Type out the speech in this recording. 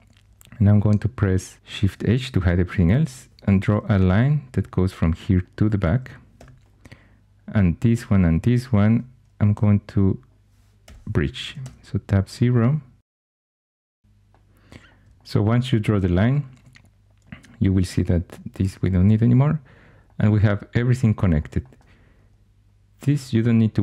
And I'm going to press Shift H to hide everything else and draw a line that goes from here to the back. And this one I'm going to bridge. So tab 0. So once you draw the line, you will see that this we don't need anymore. And we have everything connected. This you don't need to